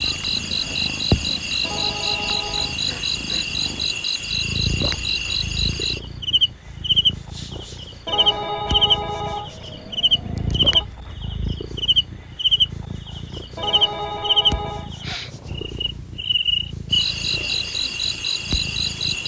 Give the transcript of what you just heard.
(no speech)